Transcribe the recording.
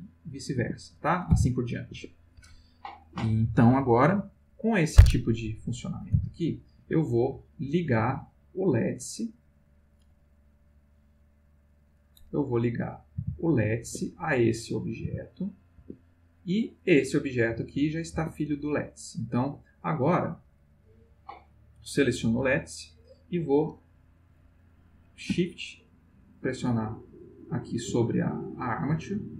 vice-versa, tá? Assim por diante. Então, agora, com esse tipo de funcionamento aqui, eu vou ligar o Lattice. Eu vou ligar o Lattice a esse objeto. E esse objeto aqui já está filho do Lattice. Então, agora, seleciono o Lattice e vou Shift, pressionar aqui sobre a Armature.